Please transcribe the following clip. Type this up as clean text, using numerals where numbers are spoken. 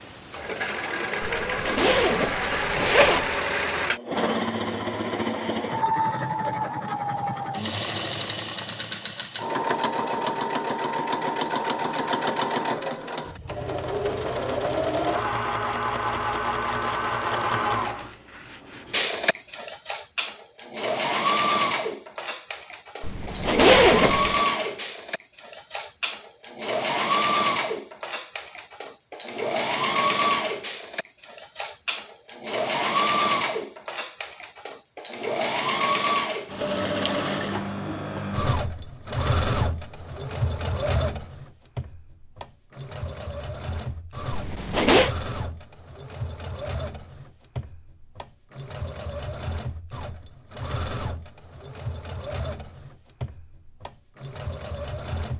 (no speech)